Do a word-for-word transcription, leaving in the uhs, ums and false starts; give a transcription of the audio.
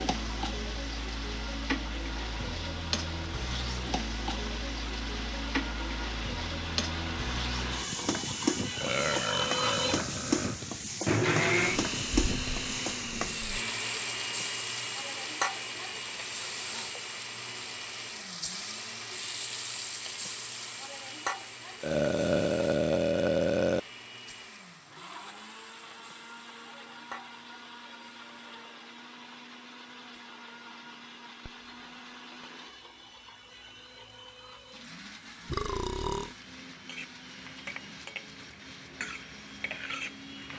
(no speech)